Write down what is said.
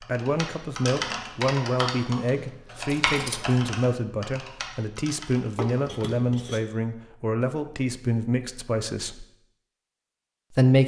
Add 1 cup of milk, 1 well-beaten egg, 3 tablespoons of melted butter, and a teaspoon of vanilla or lemon flavouring, or a level teaspoon of mixed spices. Then make